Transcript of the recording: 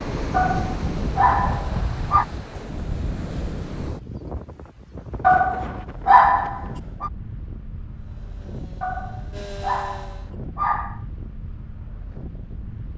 (no speech)